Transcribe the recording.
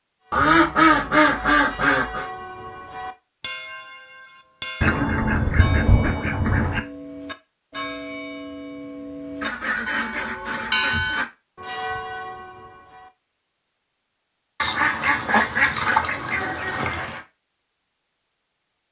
(no speech)